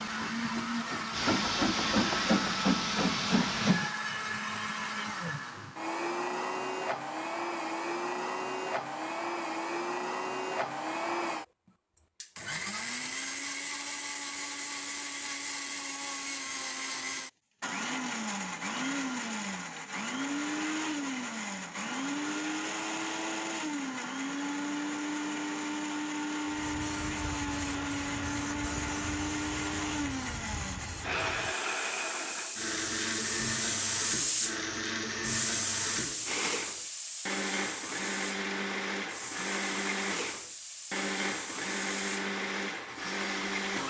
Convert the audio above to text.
(no speech)